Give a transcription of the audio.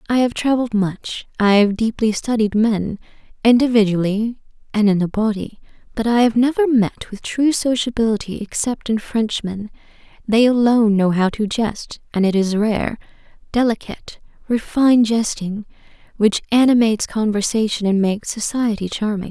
I have traveled much. I have deeply studied men, individually and in the body, but I have never met with true sociability except in Frenchmen. They alone know how to jest, and it is rare, delicate, refined jesting, which animates conversation and makes society charming.